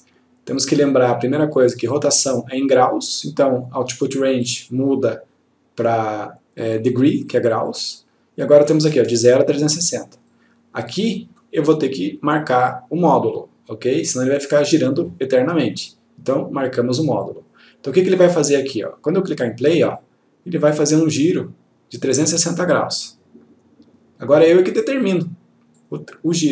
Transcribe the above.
Temos que lembrar a primeira coisa, que rotação é em graus, então output range muda para degree, que é graus, e agora temos aqui, ó, de 0 a 360. Aqui eu vou ter que marcar o módulo, ok? Senão ele vai ficar girando eternamente. Então marcamos o módulo. Então o que ele vai fazer aqui? Ó? Quando eu clicar em play, ó, ele vai fazer um giro de 360 graus. Agora eu que determino o giro.